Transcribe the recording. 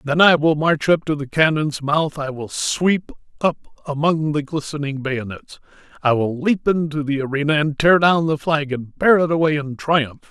Then I will march up to the cannon's mouth. I will sweep up among the glistening bayonets. I will leap into the arena and tear down the flag and bear it away in triumph.